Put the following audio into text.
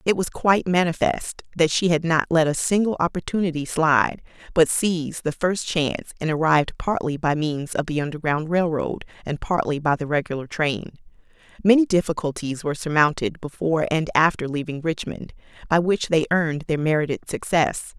It was quite manifest that she had not let a single opportunity slide, but seized the first chance and arrived partly by means of the Underground Railroad and partly by the regular train. Many difficulties were surmounted before and after leaving Richmond, by which they earned their merited success.